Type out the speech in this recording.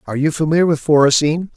Are you familiar with Forosine?